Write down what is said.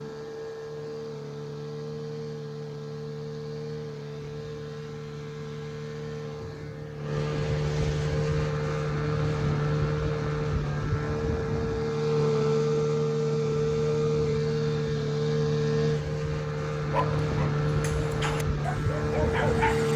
(no speech)